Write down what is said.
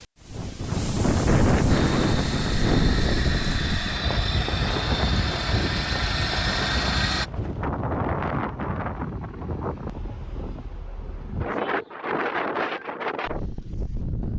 (no speech)